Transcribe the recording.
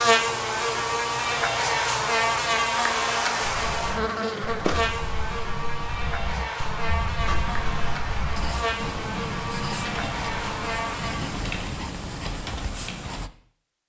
(no speech)